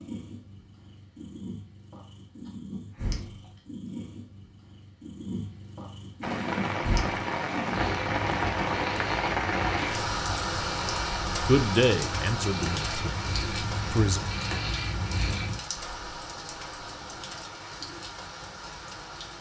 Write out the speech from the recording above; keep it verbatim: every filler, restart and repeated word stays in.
Good day, answered the matron. Prison.